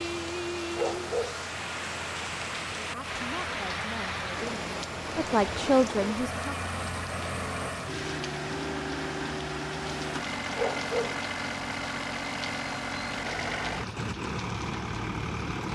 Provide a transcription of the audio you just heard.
But like children whose